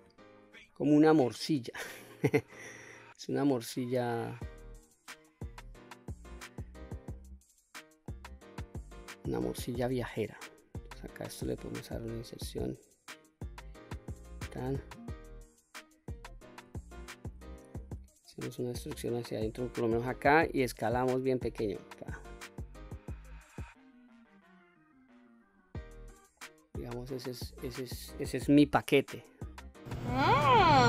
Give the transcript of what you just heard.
como una morcilla. Es una morcilla. Una morcilla viajera. Entonces acá esto le podemos dar una inserción. Hacemos una instrucción hacia adentro, por lo menos acá, y escalamos bien pequeño. Digamos, ese es mi paquete.